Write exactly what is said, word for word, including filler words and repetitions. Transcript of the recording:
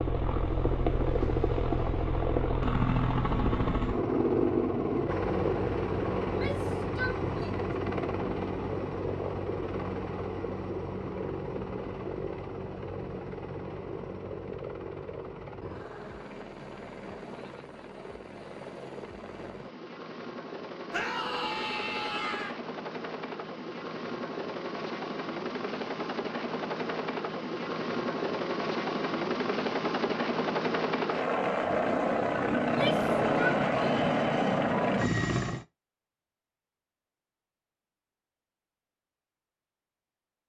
(no speech)